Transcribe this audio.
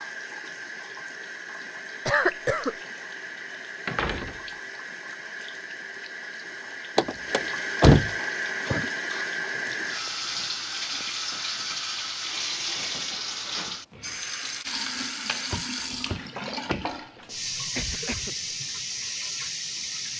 (no speech)